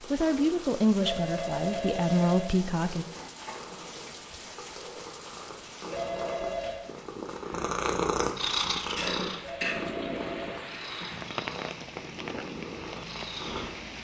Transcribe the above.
with our beautiful English butterflies, the admiral, peacock, and